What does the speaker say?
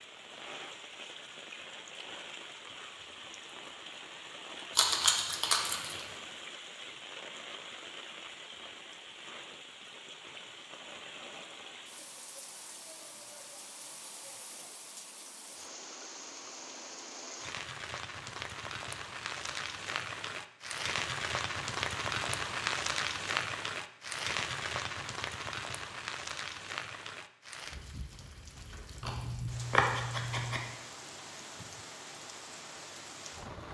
(no speech)